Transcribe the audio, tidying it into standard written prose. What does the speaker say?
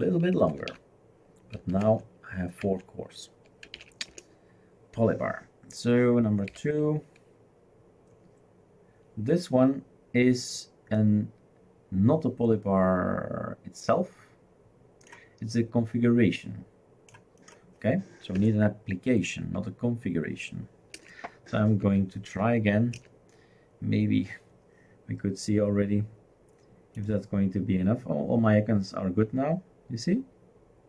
a little bit longer, but now I have 4 cores. Polybar. So number 2. This one is not a polybar itself. It's a configuration. Okay, so we need an application, not a configuration. So I'm going to try again. Maybe we could see already if that's going to be enough. All my icons are good now, you see?